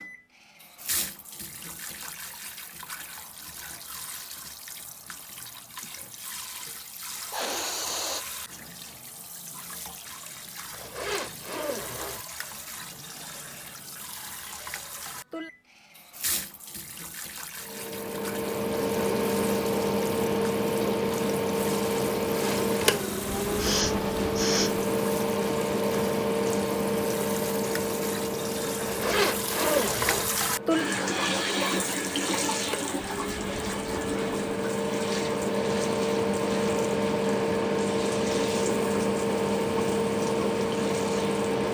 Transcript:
(no speech)